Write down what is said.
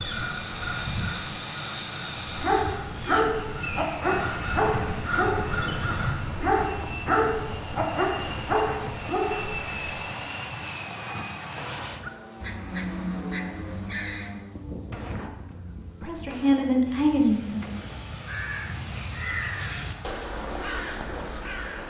Pressed her hand in an agony, you say?